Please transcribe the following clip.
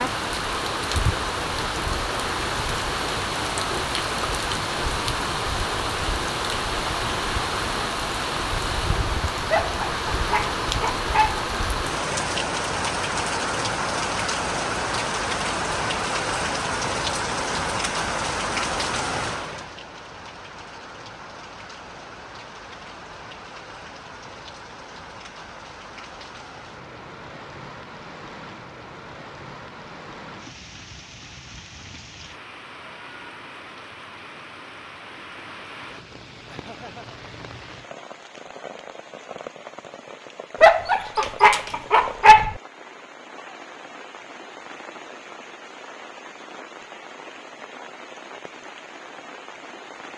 (no speech)